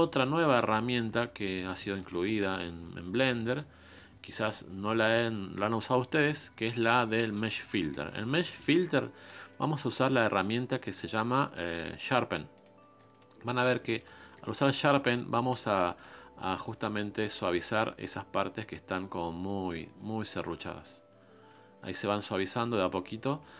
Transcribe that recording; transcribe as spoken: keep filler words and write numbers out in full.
Otra nueva herramienta que ha sido incluida en, en Blender, quizás no la han, lo han usado ustedes, que es la del Mesh Filter. En Mesh Filter vamos a usar la herramienta que se llama eh, Sharpen. Van a ver que al usar Sharpen vamos a, a justamente suavizar esas partes que están como muy, muy serruchadas. Ahí se van suavizando de a poquito